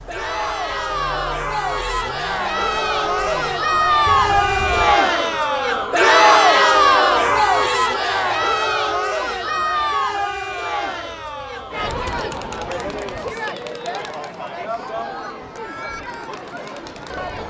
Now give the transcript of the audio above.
(no speech)